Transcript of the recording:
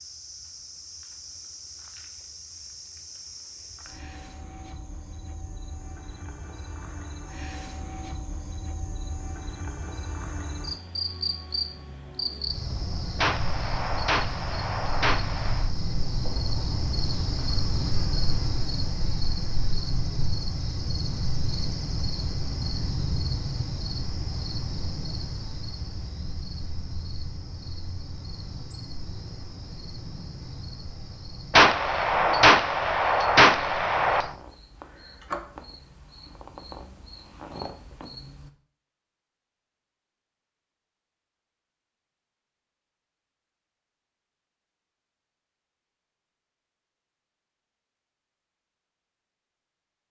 (no speech)